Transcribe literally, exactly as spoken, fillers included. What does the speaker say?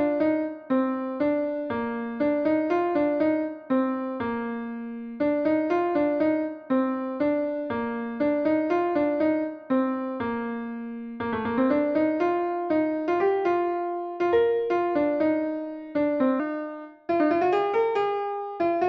(no speech)